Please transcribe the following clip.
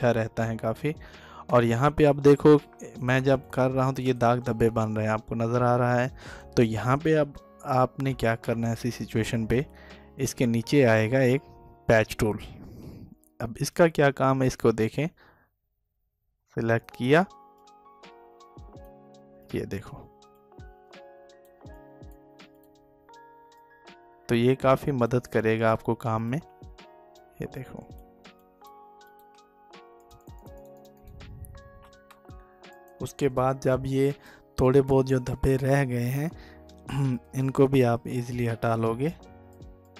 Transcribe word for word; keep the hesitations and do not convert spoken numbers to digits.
अच्छा रहता है काफ़ी। और यहाँ पे आप देखो मैं जब कर रहा हूँ तो ये दाग धब्बे बन रहे हैं, आपको नज़र आ रहा है। तो यहाँ पे अब आपने क्या करना है, ऐसी सिचुएशन पे इसके नीचे आएगा एक पैच टूल। अब इसका क्या काम है इसको देखें, सिलेक्ट किया, ये देखो तो ये काफ़ी मदद करेगा आपको काम में। ये देखो उसके बाद जब ये थोड़े बहुत जो धब्बे रह गए हैं इनको भी आप इजीली हटा लोगे।